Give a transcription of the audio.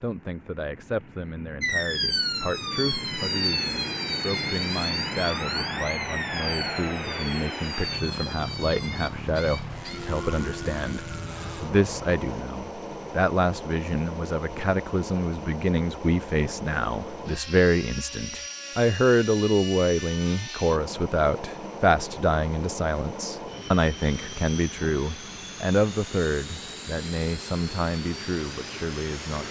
Don't think that I accept them in their entirety. Part truth, part illusion. Groping mind dazzled with light, unfamiliar tools, and making pictures from half light and half shadow to help it understand. This I do know. That last vision was of a cataclysm whose beginnings we face now, this very instant. I heard a little wailing chorus without, fast dying into silence. One I think can be true, and of the third, that may sometime be true, but surely is not